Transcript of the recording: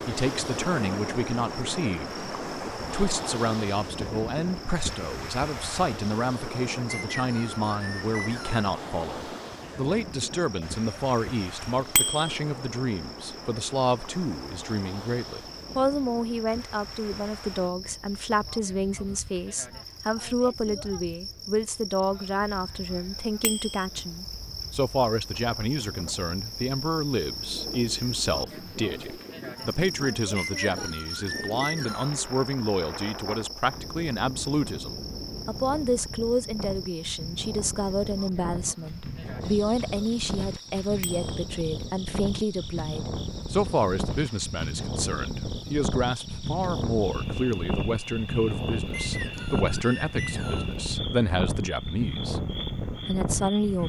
He takes the turning which we cannot perceive, twists around the obstacle, and presto, is out of sight in the ramifications of the Chinese mind where we cannot follow. The late disturbance in the Far East marked the clashing of the dreams, for the Slav too is dreaming greatly. Furthermore, he went up to one of the dogs and flapped his wings in his face and flew up a little way, whilst the dog ran after him, thinking to catch him. So far as the Japanese are concerned, the Emperor lives, is himself deity. The patriotism of the Japanese is blind and unswerving loyalty to what is practically an absolutism. Upon this close interrogation, she discovered an embarrassment, beyond any she had ever yet betrayed, and faintly replied, "So far as the businessman is concerned, he has grasped far more clearly the Western code of business, the Western ethics of business, than has the Japanese." And had suddenly opened.